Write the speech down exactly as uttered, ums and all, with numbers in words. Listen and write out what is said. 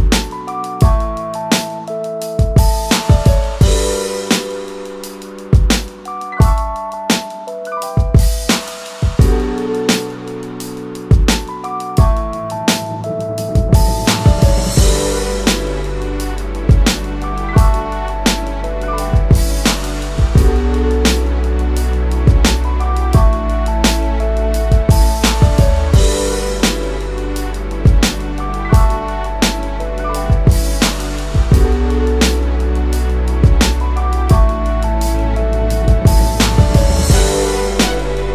(no speech)